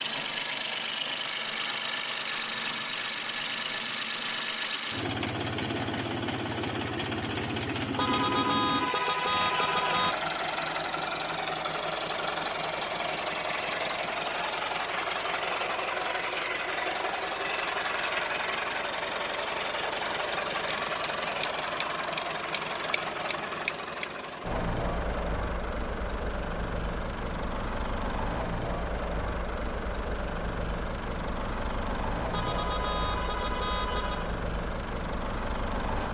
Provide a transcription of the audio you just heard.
(no speech)